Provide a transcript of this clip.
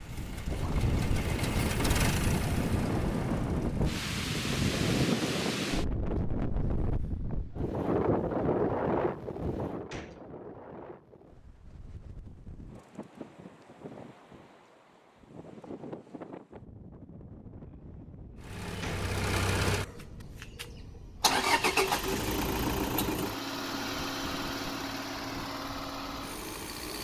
(no speech)